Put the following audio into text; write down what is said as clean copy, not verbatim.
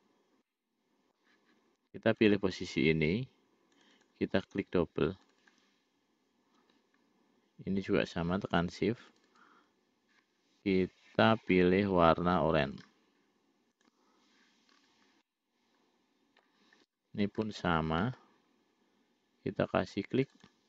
Kita pilih posisi ini, kita klik double. Ini juga sama, tekan shift. Kita pilih warna oranye. Ini pun sama. Kita kasih klik